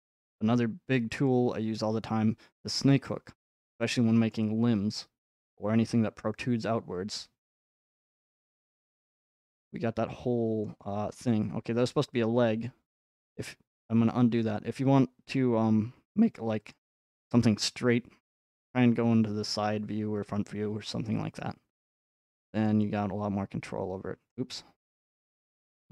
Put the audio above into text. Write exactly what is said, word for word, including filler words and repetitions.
Another big tool I use all the time, the snake hook, especially when making limbs or anything that protrudes outwards. We got that whole uh, thing. Okay, that was supposed to be a leg. If I'm going to undo that. If you want to um, make like something straight, try and go into the side view or front view or something like that. Then you got a lot more control over it. Oops.